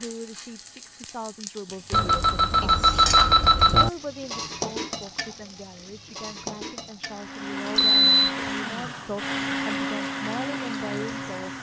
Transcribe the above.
who received 60,000 rubles in everybody in the stone boxes and galleries began clapping and shouting with all their minds, and the man stopped and began smiling and bowing for